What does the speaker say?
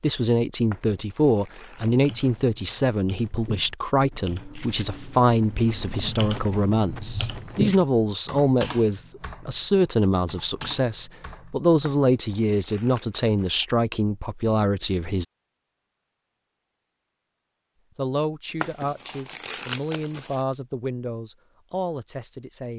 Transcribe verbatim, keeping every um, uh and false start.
This was in eighteen thirty-four, and in eighteen thirty-seven he published Crichton, which is a fine piece of historical romance. These novels all met with a certain amount of success, but those of later years did not attain the striking popularity of his. The low Tudor arches, the mullioned bars of the windows, all attested its age.